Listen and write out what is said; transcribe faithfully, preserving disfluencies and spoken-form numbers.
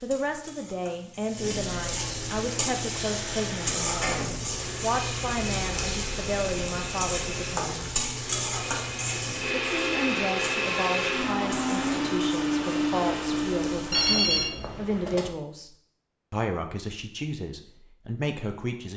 For the rest of the day, and through the night, I was kept a close prisoner in my room, watched by a man on whose fidelity my father could depend. It seemed unjust to abolish pious institutions for the faults, real or pretended, of individuals. Hierarchies as she chooses, and make her creatures